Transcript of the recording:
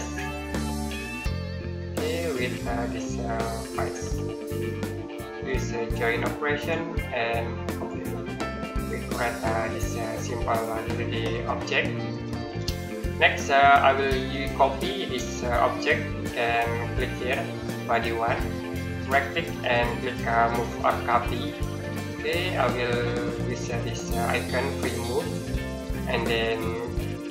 Okay, we'll have this parts. This joint operation, and we create this simple 3D object. Next, I will copy this object. You can click here, body 1, right click and click move or copy. Okay, I will use this icon remove, and then